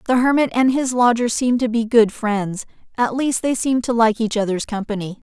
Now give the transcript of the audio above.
The hermit and his lodger seemed to be good friends. At least they seemed to like each other's company.